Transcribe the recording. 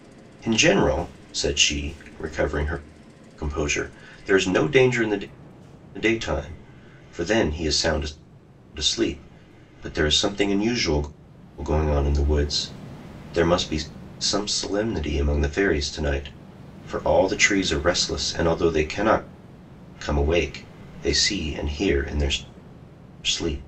"In general," said she, recovering her composure, "there is no danger in the daytime, for then he is sound asleep. But there is something unusual going on in the woods. There must be some solemnity among the fairies tonight, for all the trees are restless, and although they cannot come awake, they see and hear in their sleep."